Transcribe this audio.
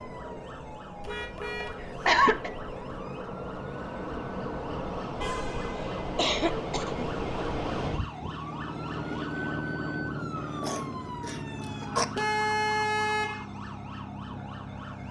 (no speech)